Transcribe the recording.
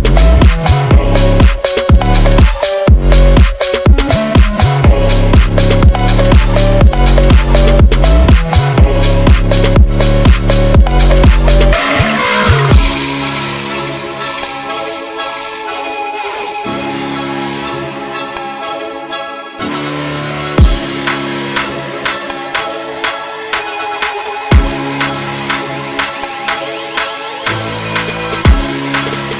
(no speech)